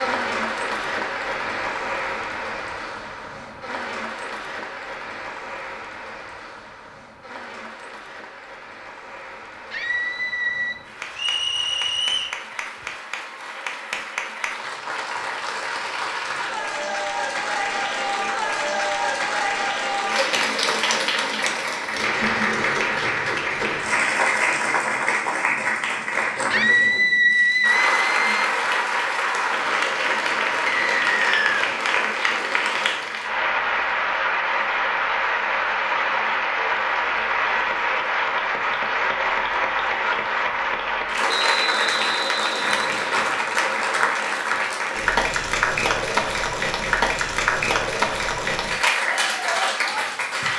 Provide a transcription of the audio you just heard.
(no speech)